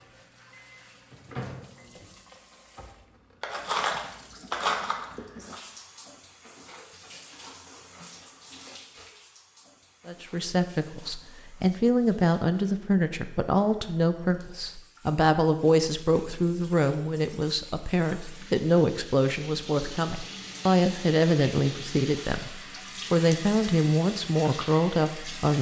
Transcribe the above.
Such receptacles, and feeling about under the furniture, but all to no purpose. A babble of voices broke through the room when it was apparent that no explosion was forthcoming. Goliath had evidently preceded them, for they found him once more curled up on